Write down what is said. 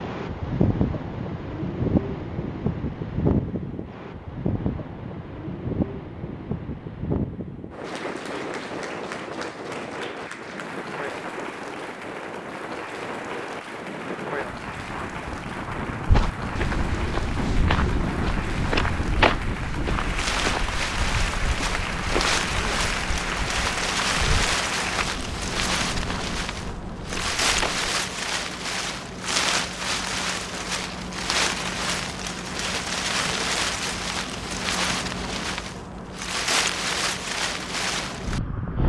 (no speech)